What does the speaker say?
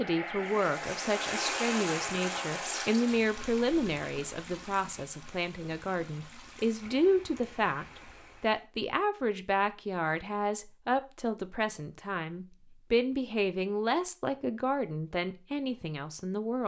for work of such a strenuous nature in the mere preliminaries of the process of planting a garden is due to the fact that the average back yard has, up till the present time, been behaving less like a garden than anything else in the world.